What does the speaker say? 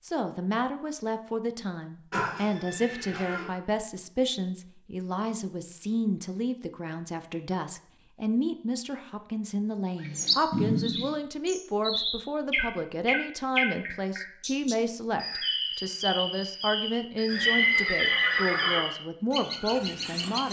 So the matter was left for the time, and as if to verify Beth's suspicions, Eliza was seen to leave the grounds after dusk and meet Mr. Hopkins in the lane. "Hopkins is willing to meet Forbes before the public at any time and place he may select, to settle this argument in joint debate," roared girls with more boldness than modesty.